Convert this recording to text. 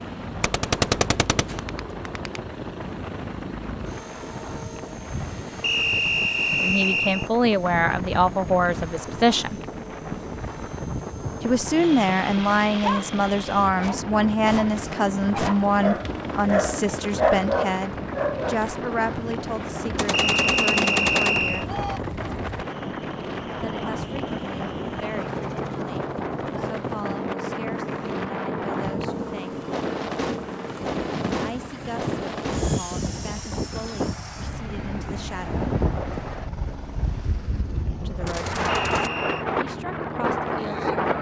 And he became fully aware of the awful horrors of his position. He was soon there and lying in his mother's arms, one hand in his cousin's and one on his sister's bent head. Jasper rapidly told the secret which had burdened him for a year, that it has frequently, very frequently, so fallen will scarcely be denied by those who think. An icy gust was called, and Phantom slowly receded into the shadow to the road. He struck across the fields